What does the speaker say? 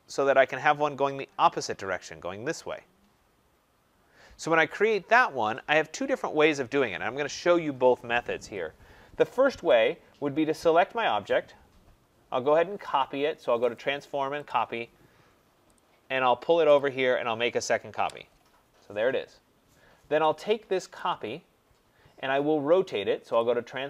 so that I can have one going the opposite direction, going this way. So when I create that one, I have two different ways of doing it. I'm going to show you both methods here. The first way would be to select my object. I'll go ahead and copy it. So I'll go to Transform and Copy. And I'll pull it over here and I'll make a second copy. So there it is. Then I'll take this copy and I will rotate it. So I'll go to Transform